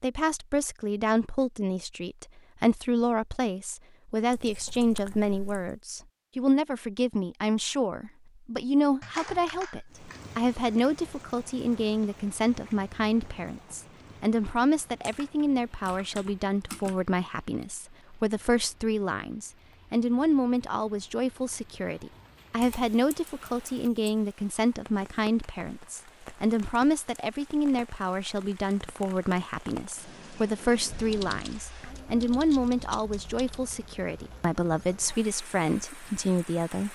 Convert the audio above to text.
They passed briskly down Pulteney Street and through Laura Place, without the exchange of many words. "You will never forgive me, I am sure. But you know, how could I help it? I have had no difficulty in gaining the consent of my kind parents, and am promised that everything in their power shall be done to forward my happiness," were the first 3 lines, and in one moment all was joyful security. "I have had no difficulty in gaining the consent of my kind parents, and am promised that everything in their power shall be done to forward my happiness," were the first 3 lines, and in one moment all was joyful security. "My beloved, sweetest friend," continued the other,